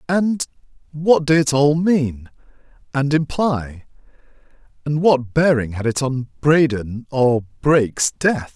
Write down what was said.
And what did it all mean and imply? And what bearing had it on Braden or Brake's death?